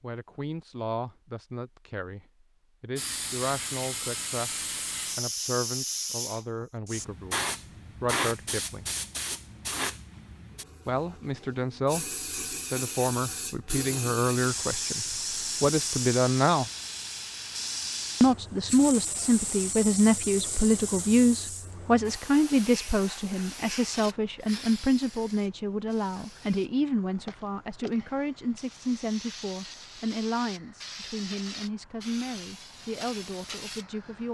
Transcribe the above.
where the Queen's law does not carry. It is irrational to accept an observance of other and weaker rules. Rudyard Kipling. Well, Mr. Denzel, said the former, repeating her earlier question. What is to be done now? Not the smallest sympathy with his nephew's political views, was as kindly disposed to him as his selfish and unprincipled nature would allow, and he even went so far as to encourage in 1674 an alliance between him and his cousin Mary, the elder daughter of the Duke of York.